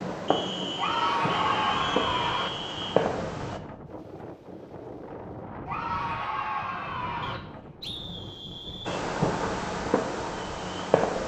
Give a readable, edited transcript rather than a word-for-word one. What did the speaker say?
(no speech)